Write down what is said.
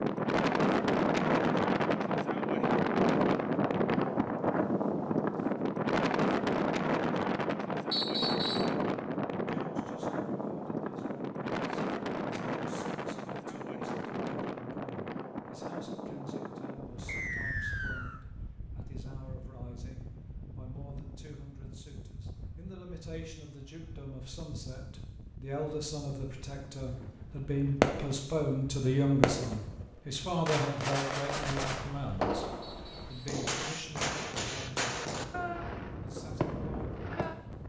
Of the dukedom of Somerset, the elder son of the Protector had been postponed to the younger son. His father had held great military commands, had been commissioned and sat in Parliament,